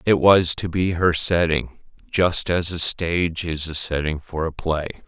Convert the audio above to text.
It was to be her setting, just as a stage is a setting for a play.